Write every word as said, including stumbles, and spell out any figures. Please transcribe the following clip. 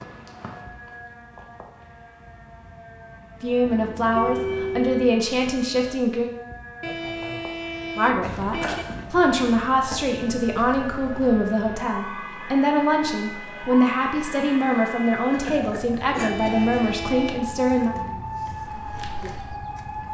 Fume and of flowers, under the enchanting shifting gr- Margaret thought, plunge from the hot street into the awning cool gloom of the hotel, and then a luncheon, when the happy steady murmur from their own table seemed echoed by the murmur's clink and stir in the